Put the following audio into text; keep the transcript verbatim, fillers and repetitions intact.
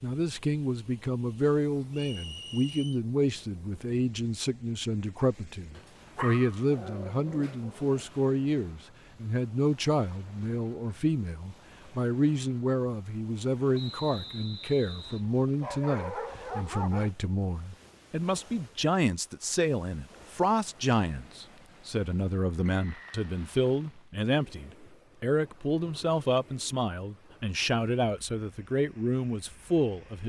Now this king was become a very old man, weakened and wasted with age and sickness and decrepitude, for he had lived a hundred and fourscore years, and had no child, male or female, by reason whereof he was ever in cark and care from morning to night, and from night to morn. It must be giants that sail in it, frost giants, said another of the men. It had been filled and emptied. Eric pulled himself up and smiled, and shouted out so that the great room was full of his